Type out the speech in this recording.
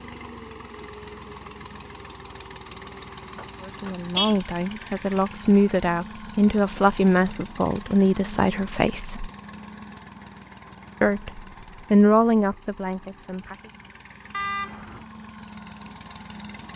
Working a long time had the lock smoothed out into a fluffy mass of gold on either side her face. And rolling up the blankets and packing